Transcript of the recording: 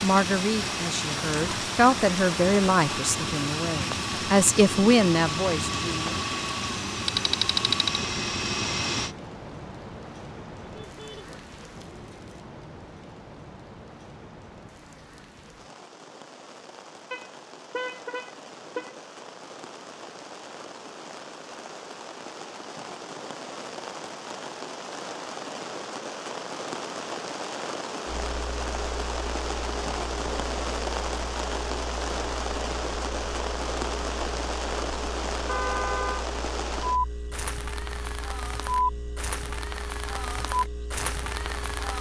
Marguerite, as she heard, felt that her very life was slipping away, as if when that voice drew.